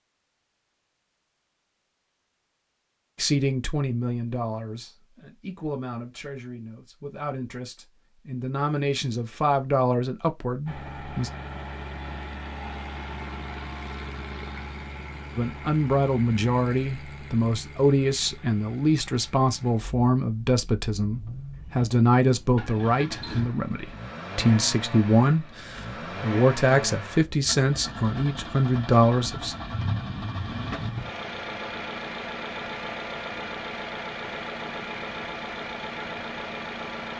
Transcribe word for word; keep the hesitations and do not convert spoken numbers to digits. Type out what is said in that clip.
exceeding twenty million dollars, an equal amount of treasury notes without interest in denominations of five dollars and upward an unbridled majority, the most odious and the least responsible form of despotism, has denied us both the right and the remedy. eighteen sixty-one, a war tax at fifty cents on each hundred dollars of